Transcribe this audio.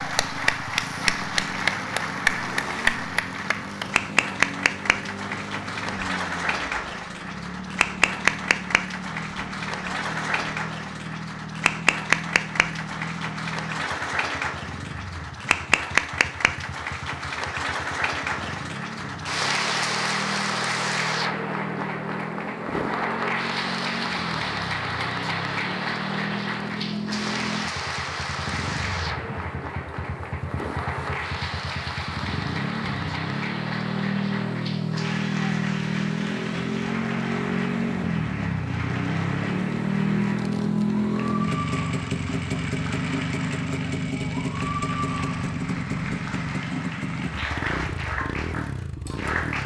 (no speech)